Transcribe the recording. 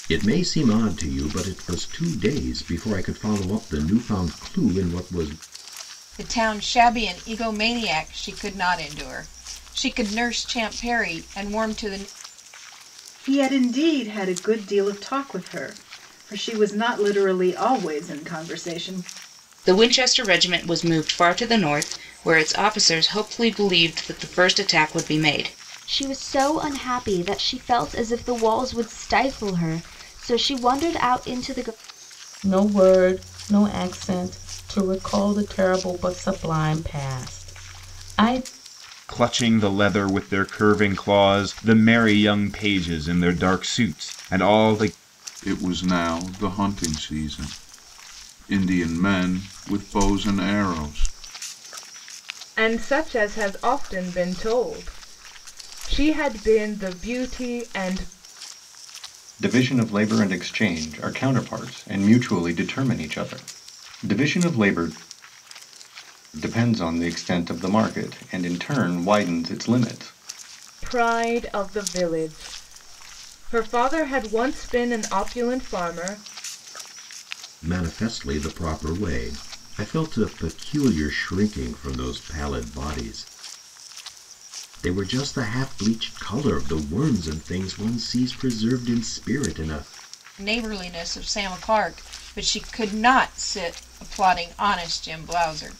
It may seem odd to you, but it was 2 days before I could follow up the newfound clue in what was the town's shabby and egomaniac she could not endure. She could nurse Champ Perry and warm to the... He had indeed had a good deal of talk with her, for she was not literally always in conversation. The Winchester Regiment was moved far to the north, where its officers hopefully believed that the first attack would be made. She was so unhappy that she felt as if the walls would stifle her, so she wandered out into the... No word, no accent, to recall the terrible but sublime past. Clutching the leather with their curving claws, the merry young pages in their dark suits, and all the... It was now the hunting season. Indian men with bows and arrows. And such as has often been told. She had been the beauty and... Division of labor and exchange are counterparts and mutually determine each other. Division of labor depends on the extent of the market and in turn widens its limits. Pride of the village. Her father had once been an opulent farmer. Manifestly the proper way. I felt a peculiar shrinking from those pallid bodies. They were just the half-bleached color of the worms and things one sees preserved in spirit in a neighborliness of Sam Clark, but she could not sit applauding honest Jim Blauser.